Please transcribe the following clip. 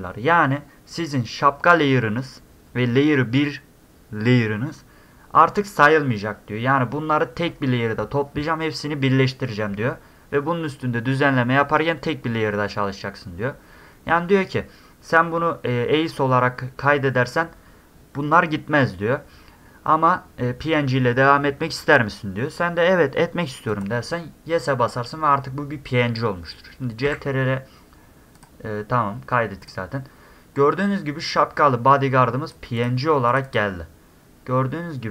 Yani sizin şapka layer'ınız ve layer 1 layer'ınız artık sayılmayacak diyor. Yani bunları tek bir layer'da toplayacağım, hepsini birleştireceğim diyor. Ve bunun üstünde düzenleme yaparken tek bir layer'da çalışacaksın diyor. Yani diyor ki sen bunu ACE olarak kaydedersen bunlar gitmez diyor. Ama PNG ile devam etmek ister misin diyor. Sen de evet etmek istiyorum dersen yes'e basarsın ve artık bu bir PNG olmuştur. Şimdi CTRL tamam kaydettik zaten. Gördüğünüz gibi şapkalı bodyguard'ımız PNG olarak geldi. Gördüğünüz gibi